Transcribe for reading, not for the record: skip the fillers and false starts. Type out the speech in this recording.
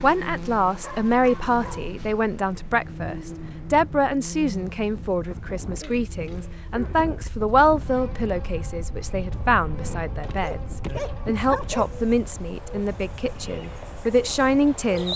When at last, a merry party, they went down to breakfast, Deborah and Susan came forward with Christmas greetings and thanks for the well-filled pillowcases which they had found beside their beds, and helped chop the mincemeat in the big kitchen, with its shining tins